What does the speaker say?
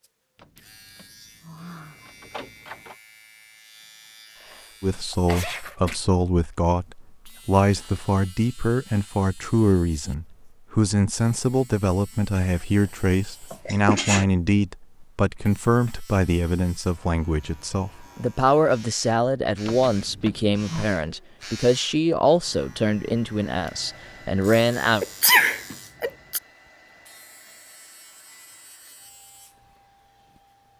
With soul, of soul with God, lies the far deeper and far truer reason, whose insensible development I have here traced, in outline indeed, but confirmed by the evidence of language itself. The power of the salad at once became apparent, because she also turned into an ass, and ran out.